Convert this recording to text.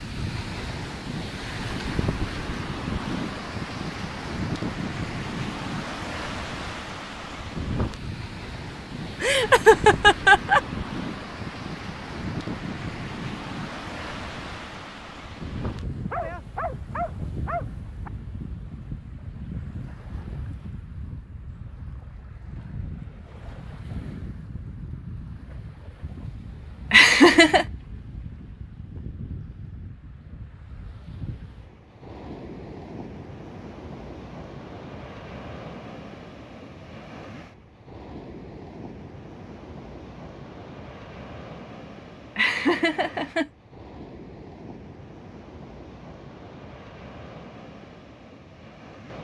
(no speech)